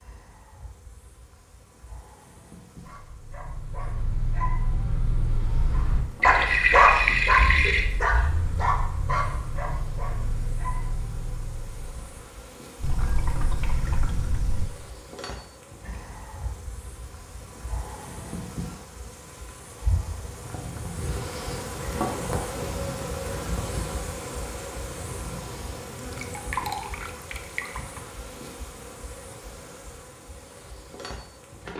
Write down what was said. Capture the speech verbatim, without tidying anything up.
(no speech)